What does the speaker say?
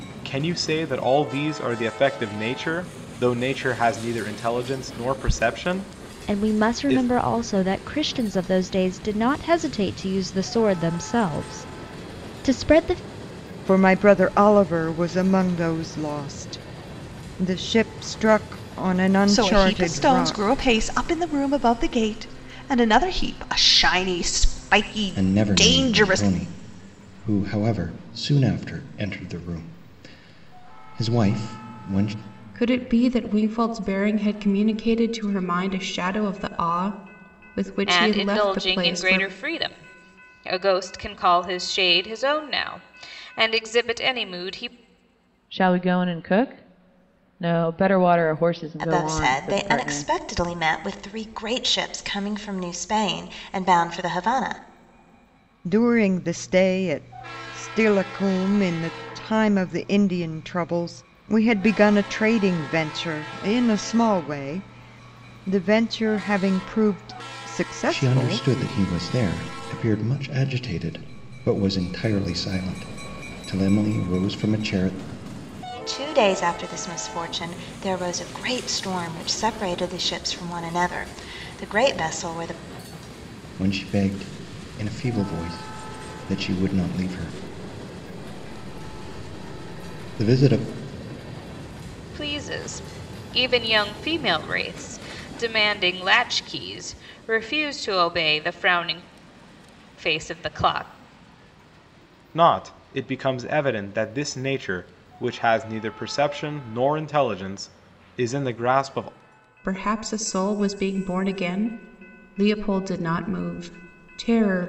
Can you say that all these are the effect of nature, though nature has neither intelligence nor perception? And we must remember also that Christians of those days did not hesitate to use the sword themselves. To spread the... For my brother Oliver was among those lost. The ship struck on an uncharted rock. So a heap of stones grew apace up in the room above the gate, and another heap, a shiny, spiky, and never dangerous... Tony, who, however, soon after entered the room. His wife, when... Could it be that Wingfold's bearing had communicated to her mind a shadow of the awe with which he had left the place? And indulging in greater freedom. A ghost can call his shade his own now, and exhibit any mood he... Shall we go in and cook? No, better water our horses and go on. Above said, they unexpectedly met with 3 great ships coming from New Spain and bound for the Havana. During the stay at Steilacoom in the time of the Indian troubles, we had begun a trading venture in a small way. The venture having proved successful... She understood that he was there, appeared much agitated, but was entirely silent, till Emily rose from a chair. 2 days after this misfortune, there arose a great storm which separated the ships from one another. The great vessel where the... When she begged, in a feeble voice, that she would not leave her. The visit of... Pleases. Even young female wraiths, demanding latchkeys, refuse to obey the frowning face of the clock. Not, it becomes evident that this nature, which has neither perception nor intelligence, is in the grasp of... Perhaps a soul was being born again? Leopold did not move. Terror